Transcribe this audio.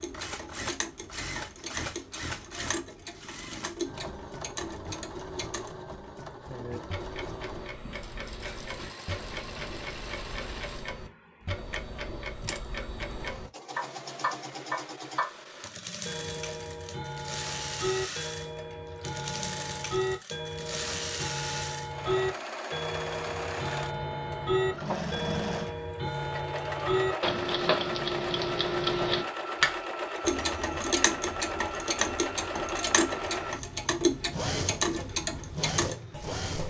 Evet.